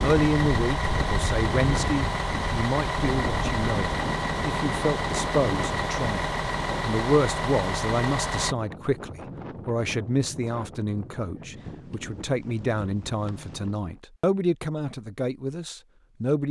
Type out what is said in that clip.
Early in the week, or say Wednesday, you might feel what you know, if you felt disposed to try it. And the worst was that I must decide quickly, or I should miss the afternoon coach, which would take me down in time for tonight. Nobody had come out of the gate with us. Nobody